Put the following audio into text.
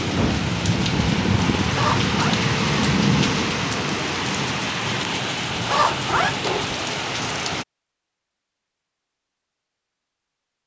(no speech)